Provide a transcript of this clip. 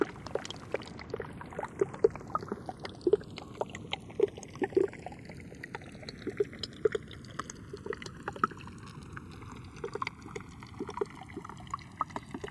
(no speech)